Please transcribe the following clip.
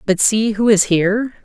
But see who is here?